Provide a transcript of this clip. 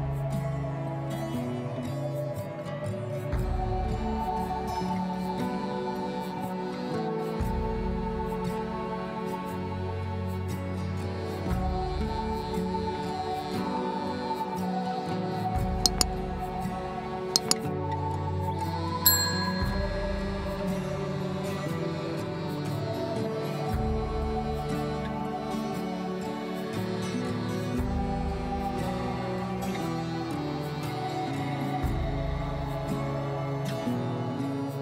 (no speech)